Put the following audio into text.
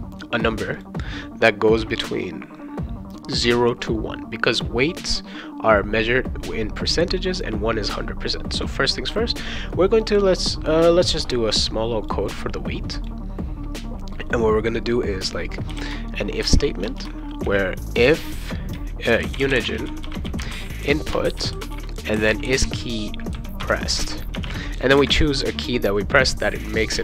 a number that goes between 0 to 1, because weights are measured in percentages and 1 is 100%. So first things first, we're going to let's just do a small little code for the weight. And what we're going to do is like an if statement where if Unigine input and then is key pressed, and then we choose a key that we press that it makes it